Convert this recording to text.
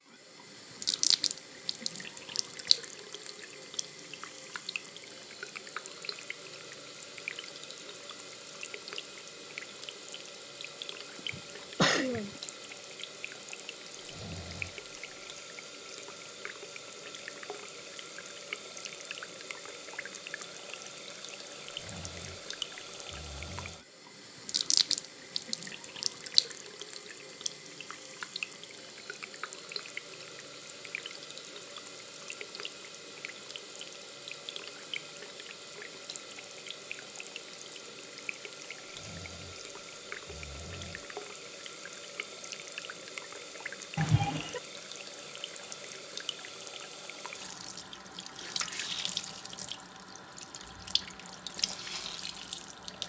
(no speech)